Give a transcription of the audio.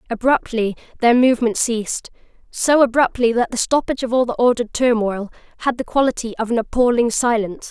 Abruptly, their movement ceased, so abruptly that the stoppage of all the ordered turmoil had the quality of an appalling silence.